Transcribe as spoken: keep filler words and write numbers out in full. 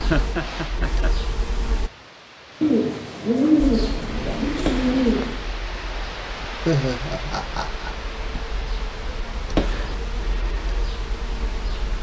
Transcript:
(no speech)